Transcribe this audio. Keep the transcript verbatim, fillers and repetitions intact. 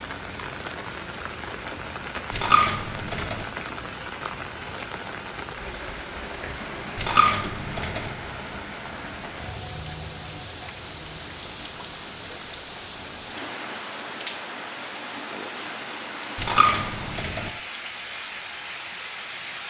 (no speech)